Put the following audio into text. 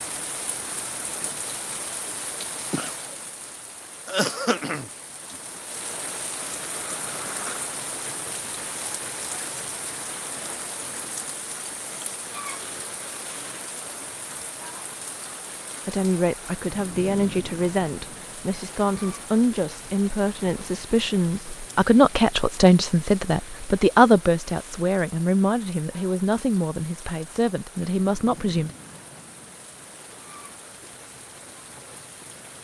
At any rate, I could have the energy to resent Mrs. Thornton's unjust, impertinent suspicions. I could not catch what Stangerson said to that, but the other burst out swearing and reminded him that he was nothing more than his paid servant, and that he must not presume